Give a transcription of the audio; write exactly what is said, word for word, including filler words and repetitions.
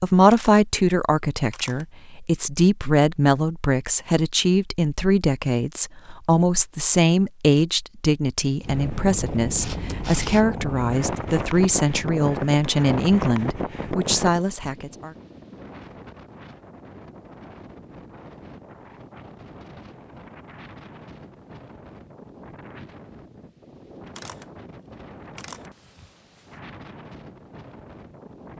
Of modified Tudor architecture, its deep red mellowed bricks had achieved in three decades almost the same aged dignity and impressiveness as characterized the three century old mansion in England which Silas Hackett's architecture.